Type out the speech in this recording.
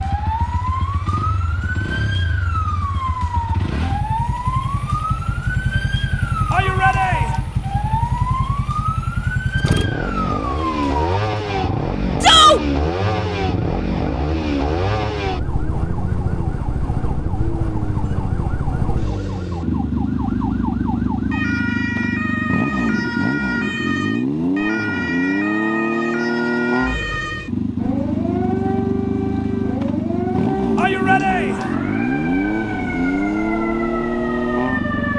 Are you ready?